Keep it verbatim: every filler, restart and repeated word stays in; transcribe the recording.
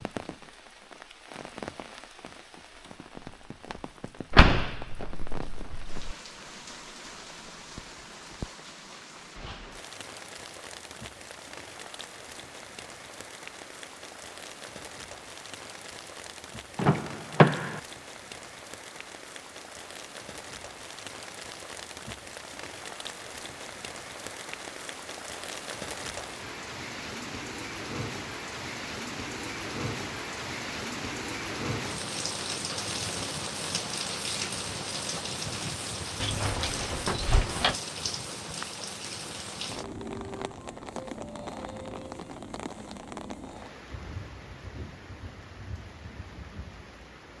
(no speech)